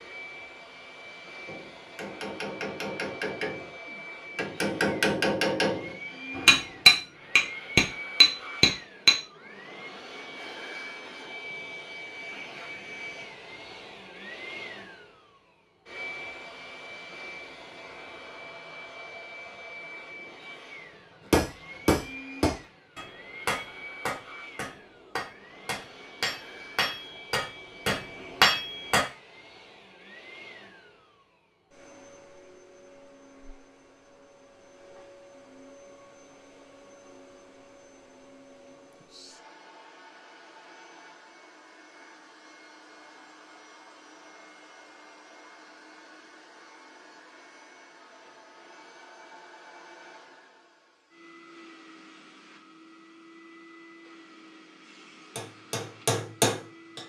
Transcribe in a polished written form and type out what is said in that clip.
(no speech)